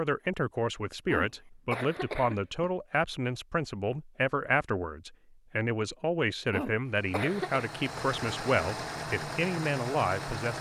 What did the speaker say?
further intercourse with spirits, but lived upon the total abstinence principle ever afterwards, and it was always said of him that he knew how to keep Christmas well, if any man alive possessed